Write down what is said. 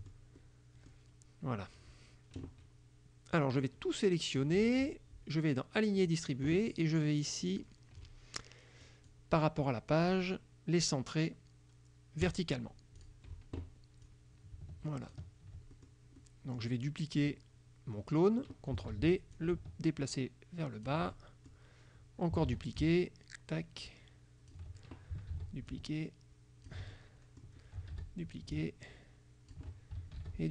Voilà. Alors je vais tout sélectionner, je vais dans aligner, distribuer et je vais ici, par rapport à la page, les centrer verticalement. Voilà. Donc je vais dupliquer mon clone, CTRL D, le déplacer vers le bas, encore dupliquer, tac, dupliquer, dupliquer,